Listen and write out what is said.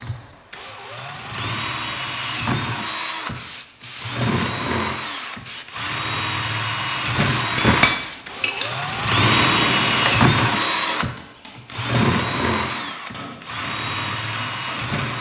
(no speech)